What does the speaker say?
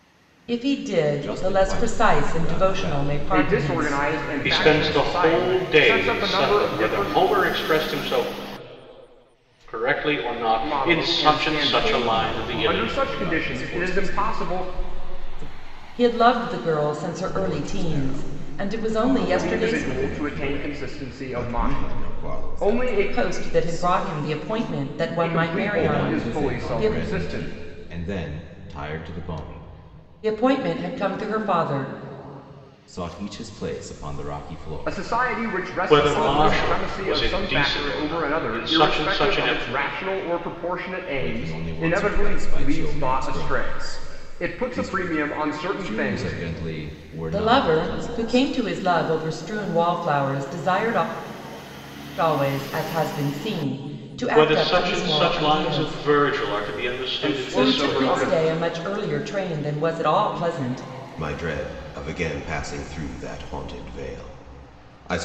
If he did, the less precise and devotional may pardon him. He spends the whole day suffering, whether Homer expressed himself correctly or not, in such and such a line of the Iliad. Under such conditions, it is impossible. He had loved the girl since her early teens, and it was only yesterday's to attain consistency of mind. Only a post that had brought him the appointment that one might marry on is fully self-consistent, and then tired to the bone. The appointment had come through her father. Sought each his place upon the rocky floor. A society which rests upon the supremacy of some factor over another, irrespective of its rational or proportionate aims, inevitably leads thought astray. It puts a premium on certain things. The lover, who came to his love over strewn wallflowers, desired always, as has been seen, to act whether such and such lines of Virgil are to be understood in this took next day a much earlier train than was at all pleasant. My dread of again passing through that haunted vale.